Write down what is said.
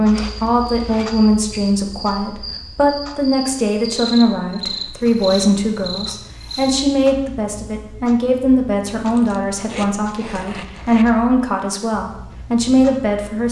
All the old woman's dreams of quiet. But the next day the children arrived, 3 boys and 2 girls, and she made the best of it and gave them the beds her own daughters had once occupied, and her own cot as well. And she made a bed for herself